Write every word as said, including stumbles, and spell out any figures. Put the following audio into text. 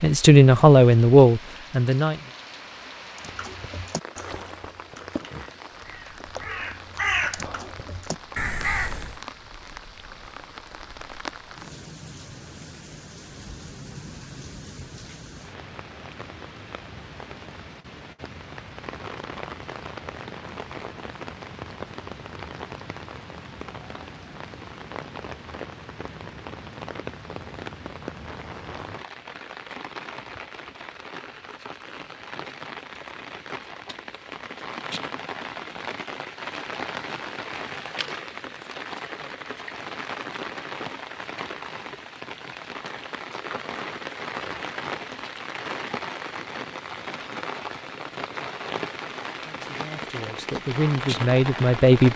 It stood in a hollow in the wall, and the night... that the wind was made of my baby